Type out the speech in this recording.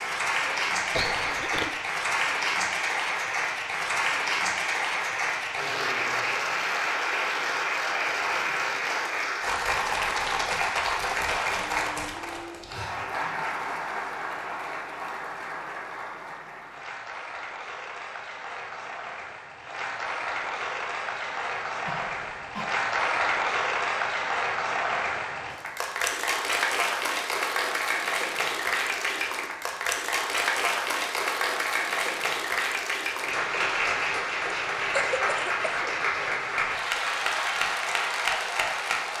(no speech)